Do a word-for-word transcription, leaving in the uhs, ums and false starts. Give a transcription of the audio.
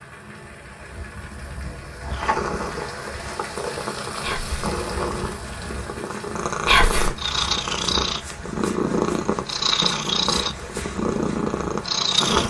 (no speech)